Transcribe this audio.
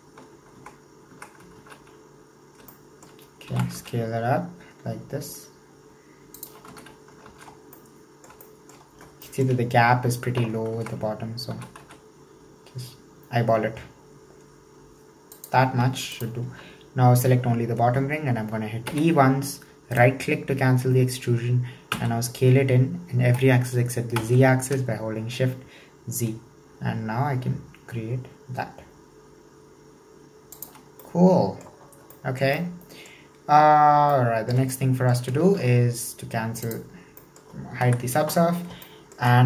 Okay, scale it up like this. You can see that the gap is pretty low at the bottom, so just eyeball it. That much should do. Now select only the bottom ring, and I'm going to hit E once, right click to cancel the extrusion, and now scale it in every axis except the Z axis by holding Shift Z. And now I can create that. Cool. Okay. Alright, the next thing for us to do is to hide the subsurf, and